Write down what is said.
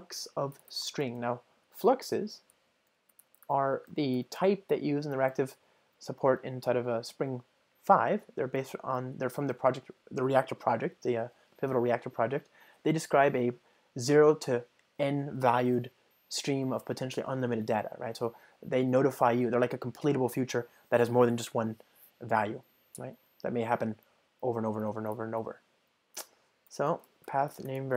flux of string. Now, fluxes are the type that you use in the reactive support inside of Spring 5. They're from the project, the reactor project, the pivotal reactor project. They describe a 0 to n valued stream of potentially unlimited data, right? So they notify you. They're like a completable future that has more than just one value, right? That may happen over and over and over and over and over. So path name